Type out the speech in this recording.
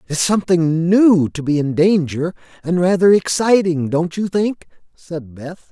It's something new to be in danger and rather exciting, don't you think?" said Beth.